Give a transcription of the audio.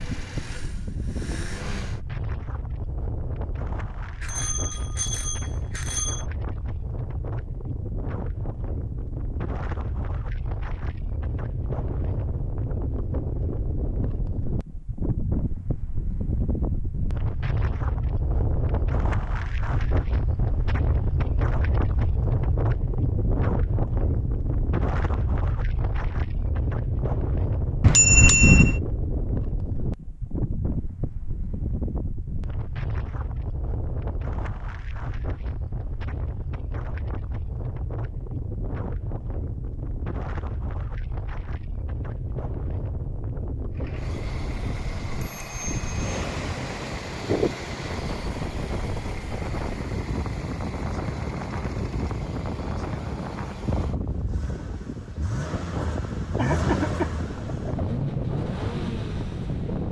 (no speech)